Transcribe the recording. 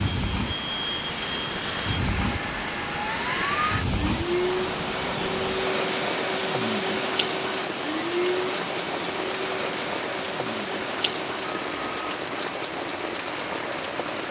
Mm. Mm.